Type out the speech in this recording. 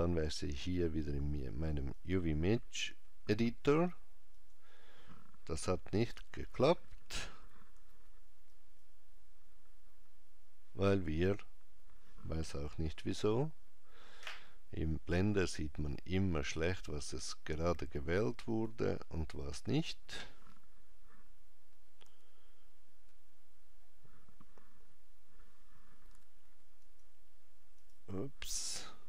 Dann wechsle ich hier wieder in meinem UV-Image Editor. Das hat nicht geklappt, weil weiß auch nicht wieso. Im Blender sieht man immer schlecht, was es gerade gewählt wurde und was nicht. Ups.